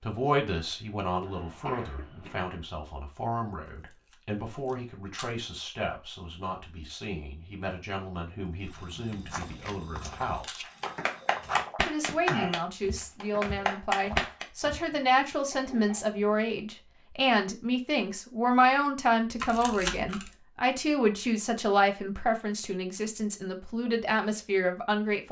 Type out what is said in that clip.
To avoid this, he went on a little further and found himself on a farm road, and before he could retrace his steps so as not to be seen, he met a gentleman whom he presumed to be the owner of the house. "It is waiting, Malchus," the old man replied. "Such are the natural sentiments of your age, and, methinks, were my own time to come over again, I too would choose such a life in preference to an existence in the polluted atmosphere of ungrateful